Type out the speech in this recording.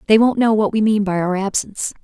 They won't know what we mean by our absence.